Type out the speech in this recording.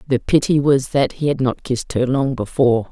The pity was that he had not kissed her long before.